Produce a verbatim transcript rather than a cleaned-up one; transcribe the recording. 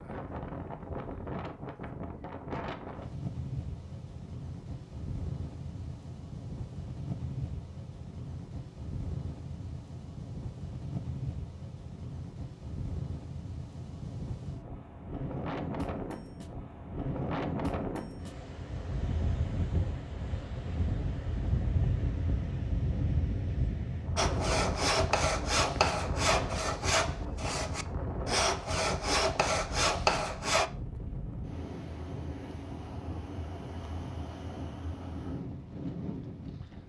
(no speech)